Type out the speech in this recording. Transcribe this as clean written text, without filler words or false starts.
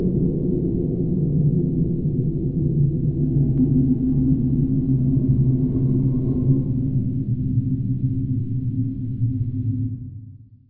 (no speech)